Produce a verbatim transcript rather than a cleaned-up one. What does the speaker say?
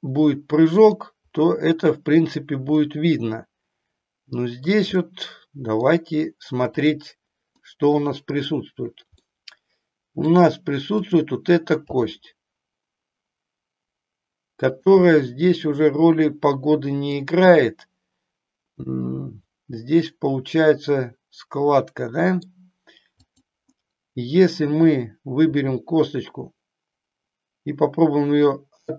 будет прыжок, то это в принципе будет видно. Но здесь вот давайте смотреть, что у нас присутствует. У нас присутствует вот эта кость, которая здесь уже роли погоды не играет. Здесь получается складка, да? Если мы выберем косточку и попробуем ее